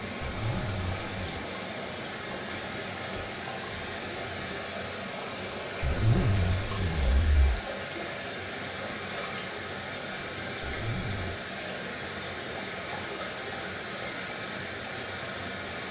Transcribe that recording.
(no speech)